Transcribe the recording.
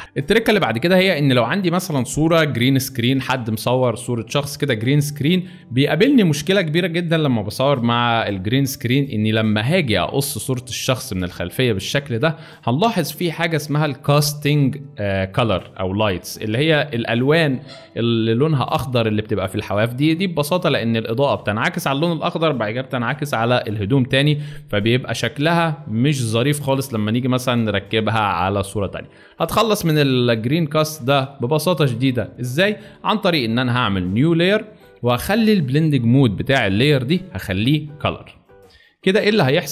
التريكه اللي بعد كده هي ان لو عندي مثلا صوره جرين سكرين، حد مصور صوره شخص كده جرين سكرين، بيقابلني مشكله كبيره جدا لما بصور مع الجرين سكرين، اني لما هاجي اقص صوره الشخص من الخلفيه بالشكل ده هنلاحظ في حاجه اسمها الكاستنج كلر او لايتس، اللي هي الالوان اللي لونها اخضر اللي بتبقى في الحواف دي ببساطه لان الاضاءه بتنعكس على اللون الاخضر بعد كده بتنعكس على الهدوم تاني، فبيبقى شكلها مش ظريف خالص لما نيجي مثلا نركبها على صوره تانيه. هتخلص من الجرين كاست ده ببساطه شديده ازاي؟ عن طريق ان انا هعمل نيو لاير وهخلي البلندنج مود بتاع اللاير دي هخليه كلر. كده ايه اللي هيحصل؟